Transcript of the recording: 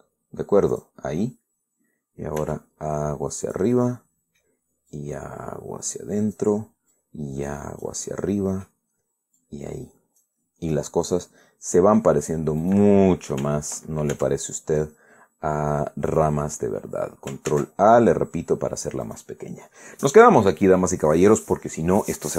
¿De acuerdo? Ahí. Y ahora hago hacia arriba. Y hago hacia adentro. Y hago hacia arriba. Y ahí. Y las cosas se van pareciendo mucho más, ¿no le parece a usted?, a ramas de verdad. Control A, le repito, para hacerla más pequeña. Nos quedamos aquí, damas y caballeros, porque si no, esto se